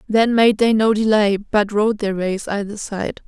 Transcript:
Then made they no delay, but rode their race either side.